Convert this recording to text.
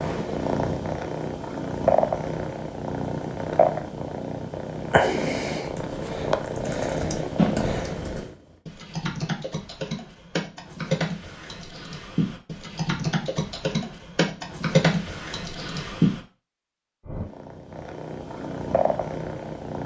(no speech)